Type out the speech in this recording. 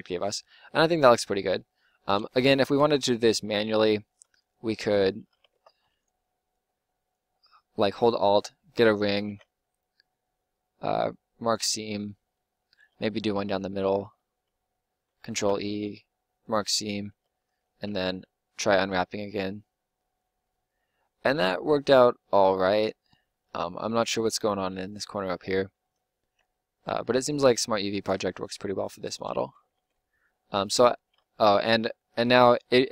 of us. And I think that looks pretty good. Again, if we wanted to do this manually, we could like hold Alt, get a ring, mark seam, maybe do one down the middle, Control E, mark seam, and then try unwrapping again. And that worked out alright. I'm not sure what's going on in this corner up here. But it seems like Smart UV Project works pretty well for this model. And now it